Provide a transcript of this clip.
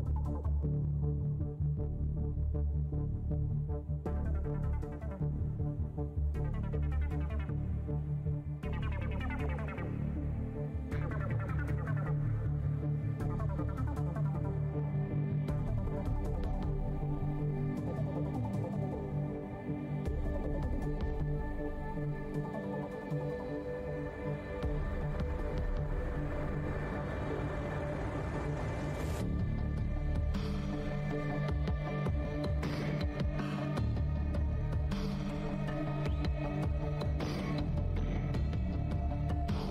(no speech)